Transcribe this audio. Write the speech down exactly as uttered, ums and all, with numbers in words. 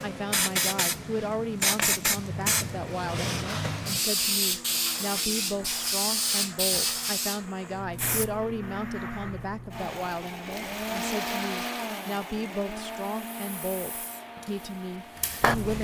I found my guide, who had already mounted upon the back of that wild animal, and said to me, "Now be both strong and bold." I found my guide, who had already mounted upon the back of that wild animal, and said to me, "Now be both strong and bold." He to me, "Young women